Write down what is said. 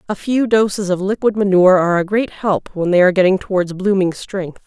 A few doses of liquid manure are a great help when they are getting towards blooming strength.